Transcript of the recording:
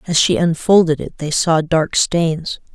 As she unfolded it, they saw dark stains.